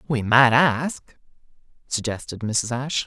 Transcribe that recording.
"We might ask," suggested Mrs. Ashe.